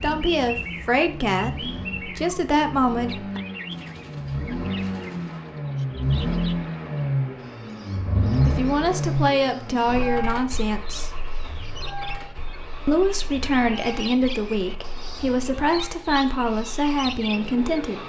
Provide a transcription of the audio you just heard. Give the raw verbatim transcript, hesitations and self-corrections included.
Don't be afraid, Cat. Just at that moment, if you want us to play up to all your nonsense. Louis returned at the end of the week. He was surprised to find Paula so happy and contented.